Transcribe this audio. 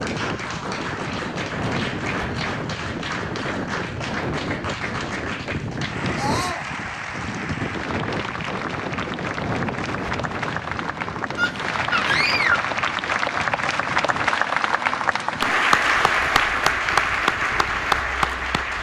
(no speech)